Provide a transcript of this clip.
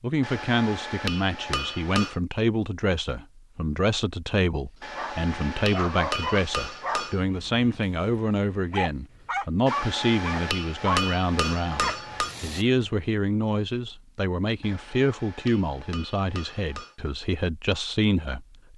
Looking for candlestick and matches, he went from table to dresser, from dresser to table, and from table back to dresser, doing the same thing over and over again, and not perceiving that he was going round and round. His ears were hearing noises. They were making a fearful tumult inside his head, because he had just seen her.